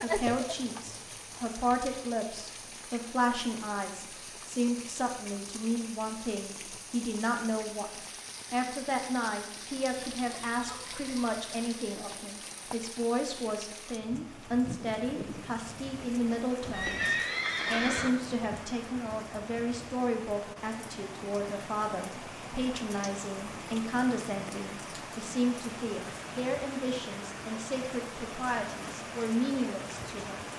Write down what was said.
Her pale cheeks, her parted lips, her flashing eyes seemed suddenly to mean one thing, he did not know what. After that night, Pia could have asked pretty much anything of him. His voice was thin, unsteady, husky in the middle tones. Anna seems to have taken on a very storybook attitude toward her father, patronizing and condescending. He seemed to feel their ambitions and sacred proprieties were meaningless to her.